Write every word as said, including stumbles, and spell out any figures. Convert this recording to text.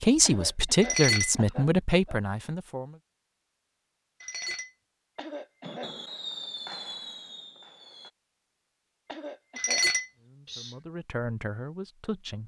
Casey was particularly smitten with a paper knife in the form of... Her mother returned to her was touching.